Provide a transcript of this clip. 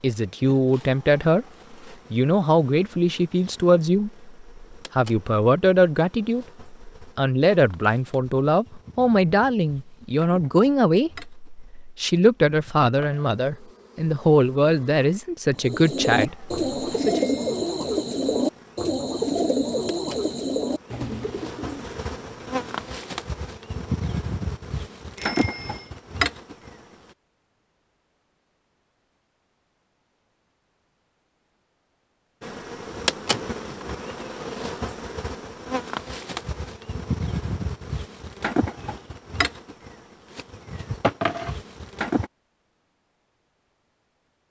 Is it you who tempted her? You know how gratefully she feels towards you? Have you perverted her gratitude and led her blindfold to love? Oh, my darling, you're not going away? She looked at her father and mother. In the whole world, there isn't such a good child.